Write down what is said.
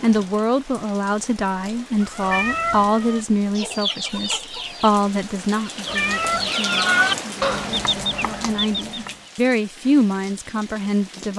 and the world will allow to die and fall all that is merely selfishness, all that does not an idea. Very few minds comprehend the divine